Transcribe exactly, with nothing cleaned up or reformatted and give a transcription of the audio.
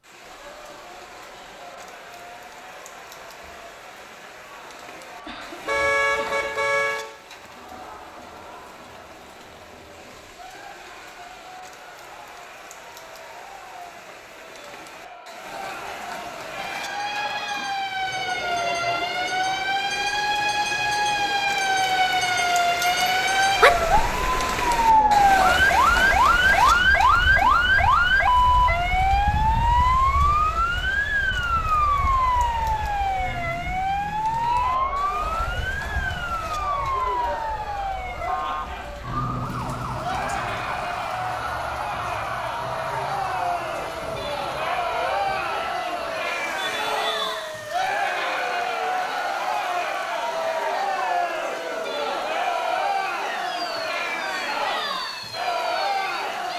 (no speech)